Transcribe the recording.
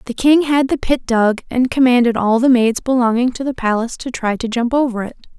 The king had the pit dug and commanded all the maids belonging to the palace to try to jump over it.